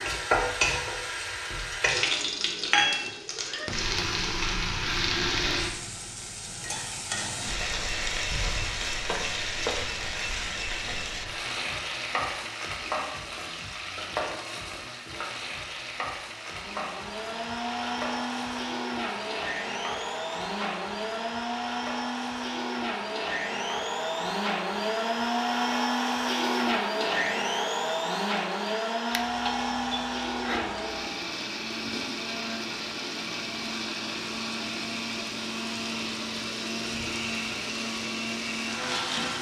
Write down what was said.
(no speech)